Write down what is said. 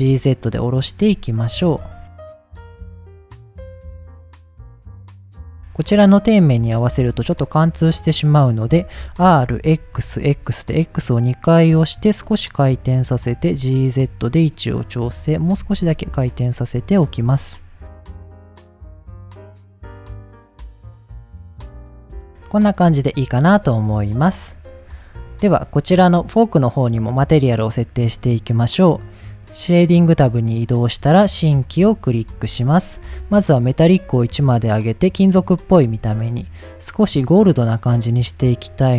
GZ で下ろしていきましょう。こちらの底面に合わせるとちょっと貫通してしまうので RXX で X を2回押して少し回転させて GZ で位置を調整、もう少しだけ回転させておきます。こんな感じでいいかなと思います。ではこちらのフォークの方にもマテリアルを設定していきましょう。シェーディングタブに移動したら新規をクリックします。まずはメタリックを1まで上げて金属っぽい見た目に、少しゴールドな感じにしていきたい